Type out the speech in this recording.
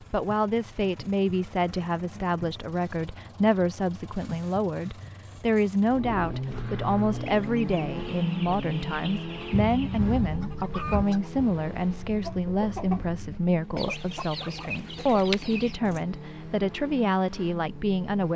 But while this fate may be said to have established a record never subsequently lowered, there is no doubt that almost every day, in modern times, men and women are performing similar and scarcely less impressive miracles of self-restraint. Or was he determined that a triviality like being unaware